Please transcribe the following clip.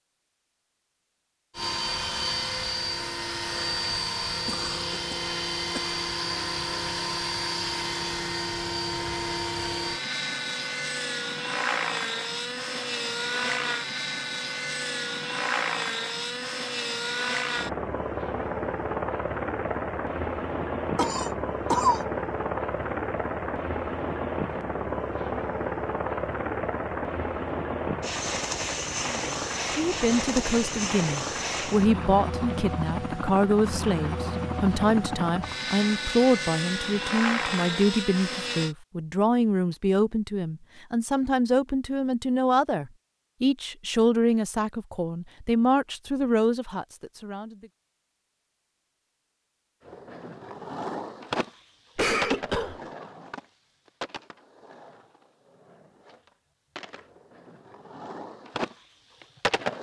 Been to the coast of Guinea, where he bought and kidnapped a cargo of slaves. From time to time, I am implored by him to return to my duty beneath his roof. Would drawing rooms be open to him, and sometimes open to him and to no other? Each shouldering a sack of corn, they marched through the rows of huts that surrounded the...